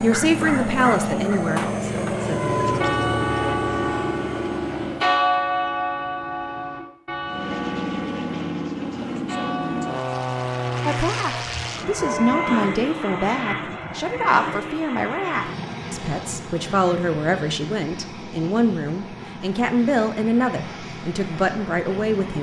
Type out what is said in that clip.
You're safer in the palace than anywhere else, said Lord Papa, this is not my day for a bath. Shut it off for fear of my wrath. Pets, which followed her wherever she went, in one room, and Cap'n Bill in another, and took Button-Bright away with him.